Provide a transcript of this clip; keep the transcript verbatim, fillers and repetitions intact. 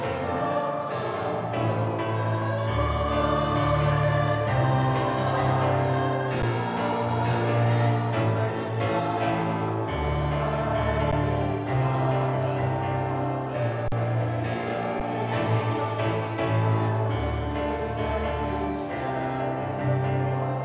(no speech)